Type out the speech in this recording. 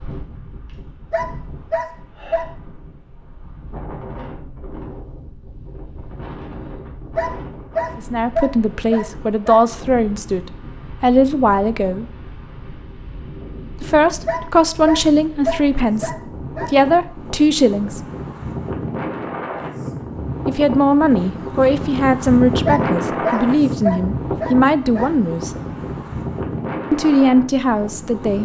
Is now put in the place where the doll's throne stood a little while ago. The first cost 1 shilling and 3 pence, the other 2 shillings. If he had more money, or if he had some rich backers who believed in him, he might do wonders. Into the empty house that day